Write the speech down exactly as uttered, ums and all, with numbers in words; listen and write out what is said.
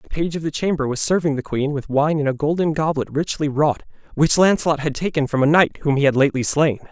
The page of the chamber was serving the queen with wine in a golden goblet richly wrought, which Lancelot had taken from a knight whom he had lately slain.